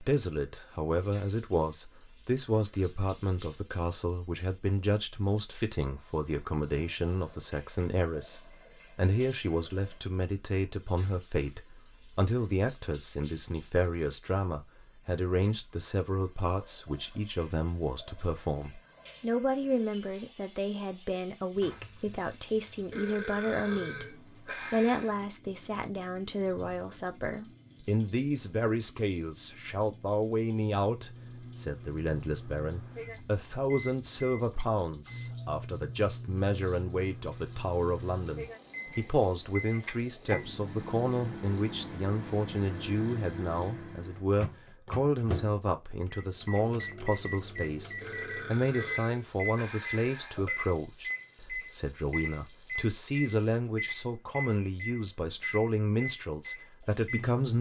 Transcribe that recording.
Desolate, however, as it was, this was the apartment of the castle which had been judged most fitting for the accommodation of the Saxon heiress, and here she was left to meditate upon her fate, until the actors in this nefarious drama had arranged the several parts which each of them was to perform. Nobody remembered that they had been a week without tasting either butter or meat, when at last they sat down to the royal supper. "In these very scales shalt thou weigh me out," said the relentless Baron, 1,000 silver pounds, after the just measure and weight of the Tower of London. He paused within 3 steps of the corner in which the unfortunate Jew had now, as it were, coiled himself up into the smallest possible space, and made a sign for one of the slaves to approach. Said Rowena, "To seize a language so commonly used by strolling minstrels that it becomes